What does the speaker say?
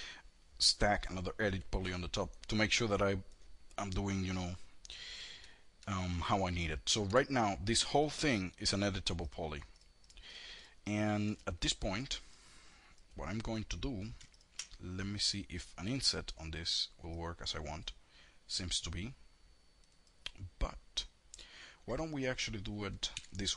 stack another edit poly on the top to make sure that I'm doing, you know, how I need it. So right now this whole thing is an editable poly, and at this point what I'm going to do, let me see if an inset on this will work as I want. Seems to be, but why don't we actually do it this